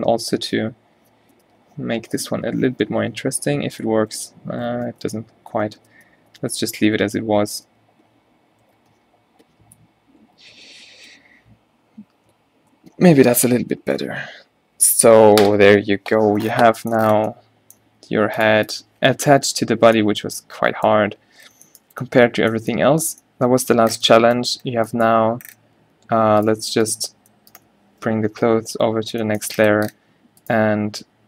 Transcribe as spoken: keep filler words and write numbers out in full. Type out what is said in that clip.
also to make this one a little bit more interesting. If it works, uh, it doesn't quite. Let's just leave it as it was. Maybe that's a little bit better. So there you go. You have now your head attached to the body, which was quite hard compared to everything else. That was the last challenge. You have now, uh, let's just bring the clothes over to the next layer and